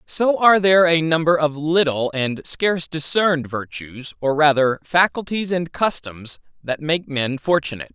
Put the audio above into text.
So are there a number of little and scarce discerned virtues, or rather faculties and customs, that make men fortunate.